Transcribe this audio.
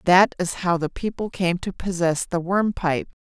That is how the people came to possess the worm pipe.